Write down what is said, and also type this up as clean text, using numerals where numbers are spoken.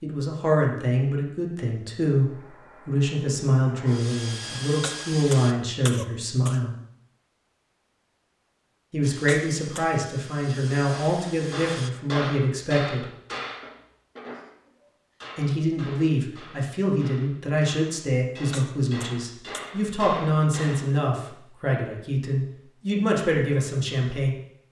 It was a hard thing, but a good thing, too. Grushenka smiled dreamily. A little cruel line showed her smile. He was greatly surprised to find her now altogether different from what he had expected. And he didn't believe, I feel he didn't, that I should stay at Kuzma Kuzmich's. You've talked nonsense enough, cried Rakitin. You'd much better give us some champagne.